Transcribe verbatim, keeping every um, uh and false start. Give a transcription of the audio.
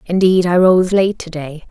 Indeed, I rose late today,